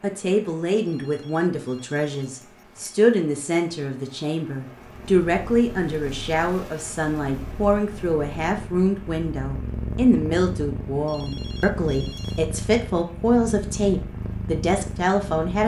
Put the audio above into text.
A table laden with wonderful treasures stood in the center of the chamber, directly under a shower of sunlight pouring through a half-ruined window in the mildewed wall. Berkeley, its fitful coils of tape, the desk telephone had